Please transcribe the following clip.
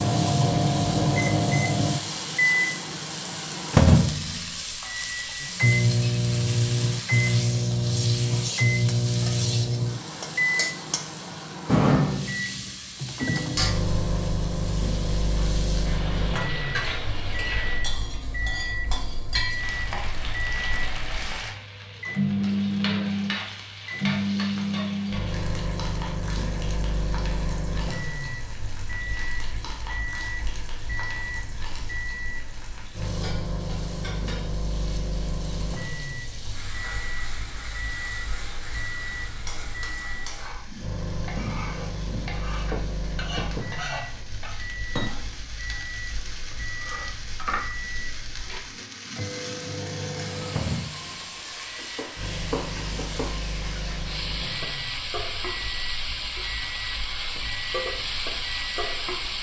(no speech)